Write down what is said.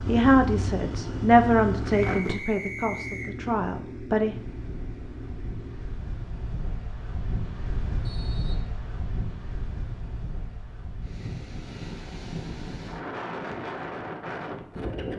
He had, he said, never undertaken to pay the cost of the trial, but he